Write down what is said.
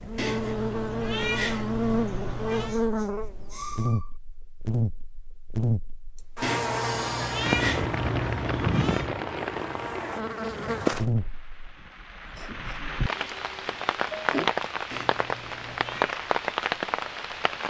(no speech)